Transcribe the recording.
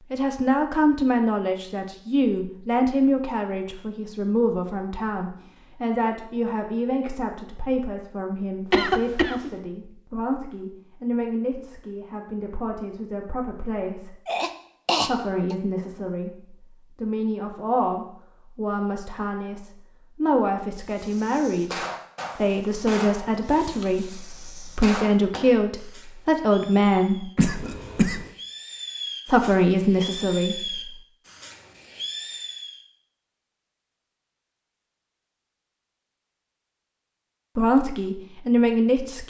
It has now come to my knowledge that you lent him your carriage for his removal from town, and that you have even accepted papers from him for safe custody. Vronsky and Magnitsky have been deported to their proper place. Suffering is necessary. The meaning of all one must harness. My wife is getting married. The soldiers at the battery. Prince Andrew killed. That old man. Suffering is necessary. Vronsky and Magnitsky